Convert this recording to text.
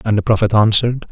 And the Prophet answered,